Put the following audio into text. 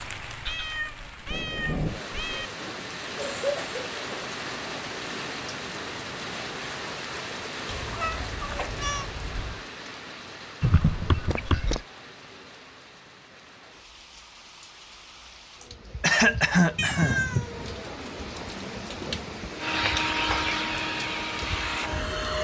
(no speech)